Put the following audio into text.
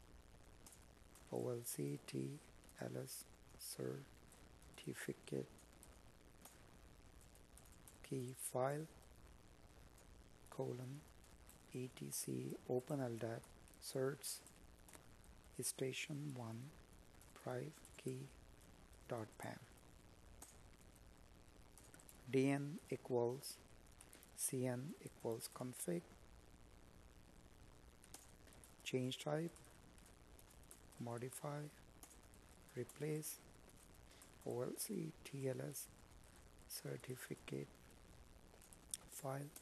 OLCTLS certificate key file :etc open LDAP certs station 1 priv key .pam dn equals cn equals config change type modify replace OLCTLS certificate file